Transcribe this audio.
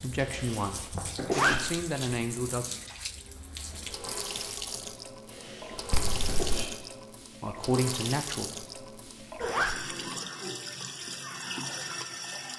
Objection 1. It would seem that an angel does... according to natural